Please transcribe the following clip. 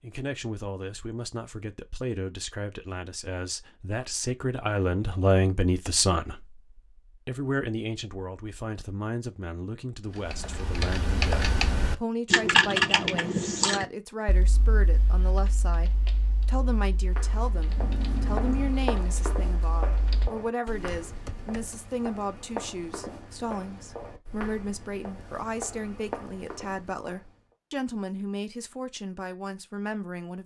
In connection with all this, we must not forget that Plato described Atlantis as that sacred island lying beneath the sun. Everywhere in the ancient world, we find the minds of men looking to the west for the land of the dead. Pony tried to bite that way, but its rider spurred it on the left side. Tell them, my dear, tell them. Tell them your name, Mrs. Thingabob. Or whatever it is, Mrs. Thingabob Two Shoes. Stallings, murmured Miss Brayton, her eyes staring vacantly at Tad Butler, a gentleman who made his fortune by once remembering one of